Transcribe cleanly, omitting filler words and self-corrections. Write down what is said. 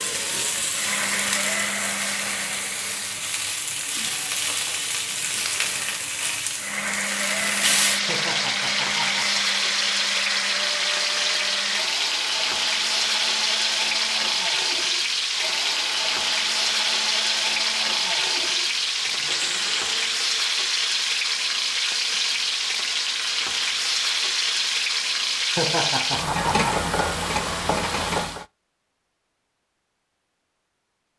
(no speech)